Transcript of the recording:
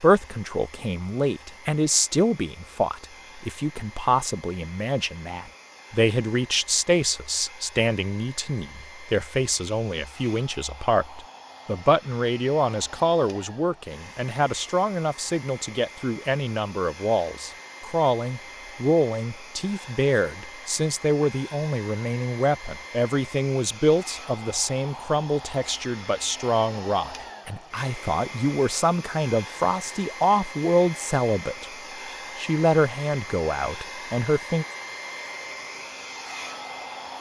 Birth control came late and is still being fought, if you can possibly imagine that. They had reached stasis, standing knee to knee, their faces only a few inches apart. The button radio on his collar was working and had a strong enough signal to get through any number of walls. Crawling, rolling, teeth bared, since they were the only remaining weapon. Everything was built of the same crumble-textured but strong rock. And I thought you were some kind of frosty off-world celibate. She let her hand go out, and her finger